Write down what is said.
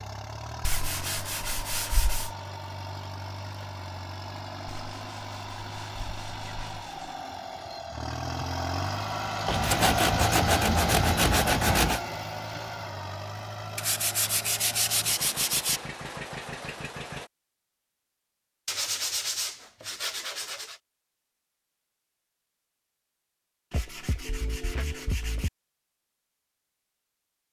(no speech)